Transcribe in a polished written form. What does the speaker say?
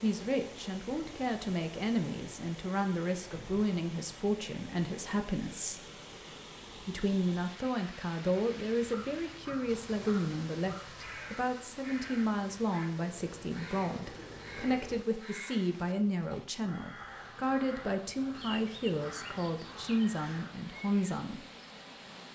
He's rich and won't care to make enemies and to run the risk of ruining his fortune and his happiness. Between Minato and Kado there is a very curious lagoon on the left, about 17 miles long by 16 broad, connected with the sea by a narrow channel, guarded by 2 high hills called Shinzan and Honzan.